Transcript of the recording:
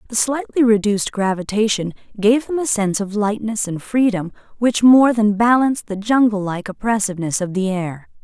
The slightly reduced gravitation gave them a sense of lightness and freedom which more than balanced the jungle-like oppressiveness of the air.